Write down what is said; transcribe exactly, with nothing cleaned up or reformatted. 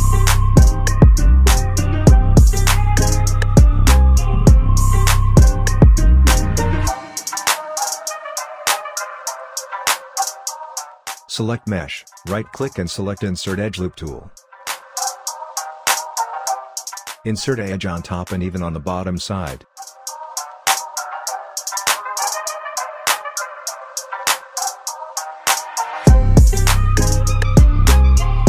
Select Mesh, right-click and select Insert Edge Loop tool. Insert a edge on top and even on the bottom side.